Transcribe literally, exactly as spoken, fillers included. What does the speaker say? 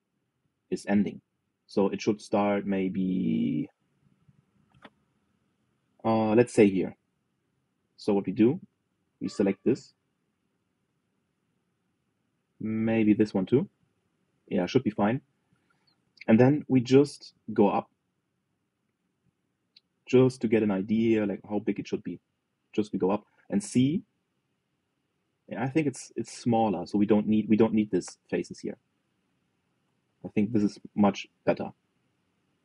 is ending. So it should start maybe, uh, let's say here. So what we do, we select this. Maybe this one too. Yeah, should be fine. And then we just go up just to get an idea like how big it should be. Just we go up and see. Yeah, I think it's it's smaller, so we don't need we don't need this faces here. I think this is much better.